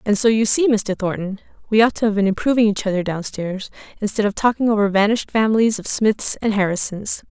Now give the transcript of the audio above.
And so you see, Mr. Thornton, we ought to have been improving each other downstairs instead of talking over vanished families of Smiths and Harrisons.